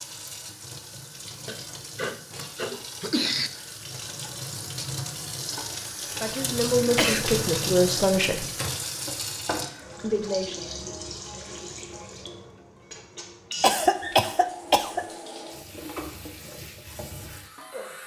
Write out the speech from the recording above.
I just never looked at picnic. We're astonishing. Big nation.